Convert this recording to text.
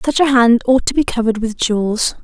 that your hand ought to be covered with jewels.